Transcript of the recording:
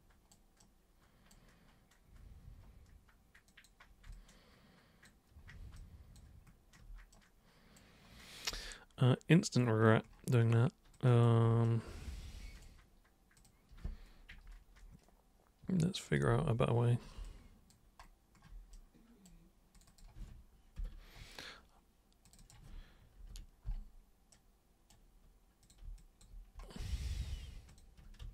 Instant regret doing that. Let's figure out a better way.